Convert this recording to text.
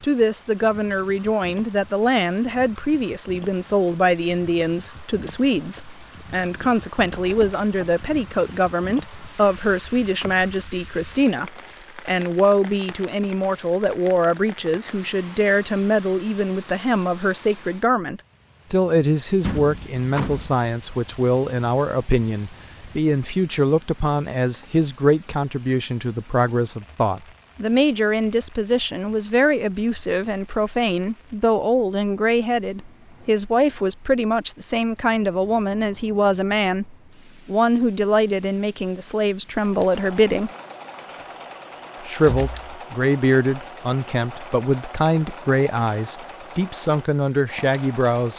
To this the governor rejoined that the land had previously been sold by the Indians to the Swedes, and consequently was under the petticoat government of Her Swedish Majesty Christina, and woe be to any mortal that wore a breeches who should dare to meddle even with the hem of her sacred garment. Still it is his work in mental science which will, in our opinion, be in future looked upon as his great contribution to the progress of thought. The Major in disposition was very abusive and profane, though old and grey-headed. His wife was pretty much the same kind of a woman as he was a man, one who delighted in making the slaves tremble at her bidding. Shriveled, grey-bearded, unkempt, but with kind grey eyes, deep sunken under shaggy brows,